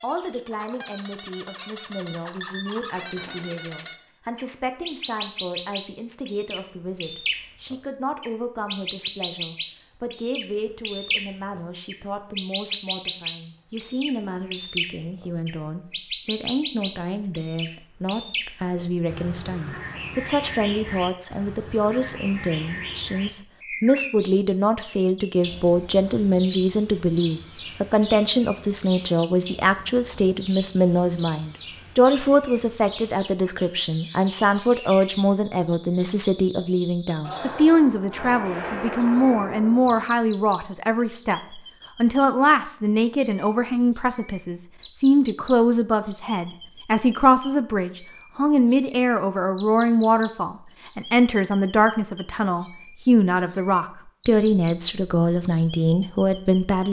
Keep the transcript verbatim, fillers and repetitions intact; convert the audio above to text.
All the declining enmity of Miss Milner was renewed at this behaviour; and suspecting Sandford as the instigator of the visit, she could not overcome her displeasure, but gave way to it in a manner she thought the most mortifying. "You see, in a manner of speaking," he went on, "there ain't no time there, not as we reckons time." With such friendly thoughts, and with the purest intentions, Miss Woodley did not fail to give both gentlemen reason to believe a contention of this nature was the actual state of Miss Milner's mind. Dorriforth was affected at the description, and Sandford urged more than ever the necessity of leaving town. The feelings of the traveller had become more and more highly wrought at every step, until at last the naked and overhanging precipices seemed to close above his head, as he crosses a bridge hung in mid-air over a roaring waterfall, and enters on the darkness of a tunnel hewn out of the rock. Peary Ned stood a girl of nineteen, who had been paddling